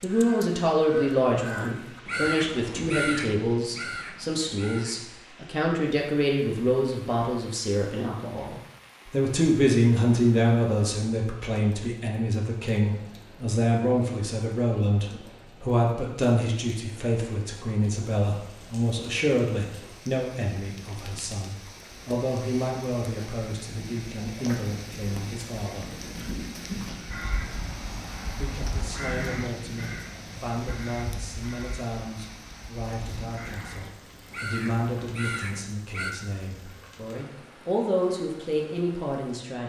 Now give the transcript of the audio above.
The room was a tolerably large one, furnished with 2 heavy tables, some stools, a counter decorated with rows of bottles of syrup and alcohol. They were too busy in hunting down others whom they proclaimed to be enemies of the king, as they had wrongfully said of Roland, who had but done his duty faithfully to Queen Isabella, and was assuredly no enemy of her son, although he might well be opposed to the weak and indolent king, his father. We kept the slain of Mortimer, a band of knights and men-at-arms arrived at our castle and demanded admittance in the king's name. Although those who have played any part in this tragedy